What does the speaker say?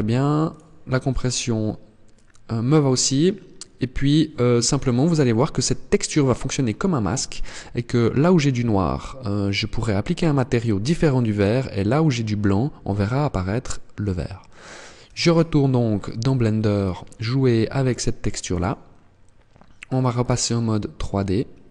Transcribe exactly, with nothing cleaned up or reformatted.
bien, la compression euh, me va aussi. Et puis euh, simplement vous allez voir que cette texture va fonctionner comme un masque et que là où j'ai du noir, euh, je pourrais appliquer un matériau différent du vert et là où j'ai du blanc, on verra apparaître le vert. Je retourne donc dans Blender jouer avec cette texture là. On va repasser en mode trois D